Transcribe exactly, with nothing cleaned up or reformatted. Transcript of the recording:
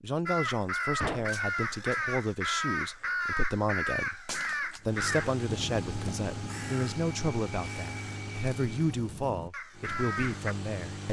Jean Valjean's first care had been to get hold of his shoes and put them on again, then to step under the shed with Cosette. There is no trouble about that. If ever you do fall, it will be from there.